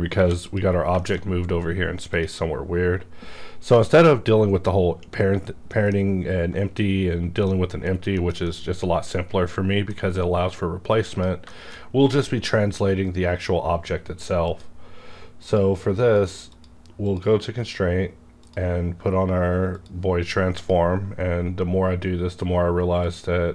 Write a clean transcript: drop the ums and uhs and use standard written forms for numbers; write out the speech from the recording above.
because we got our object moved over here in space somewhere weird. So instead of dealing with the whole parenting and empty and dealing with an empty, which is just a lot simpler for me because it allows for replacement, we'll just be translating the actual object itself. So for this, we'll go to constraint and put on our void transform, and the more I do this, the more I realize that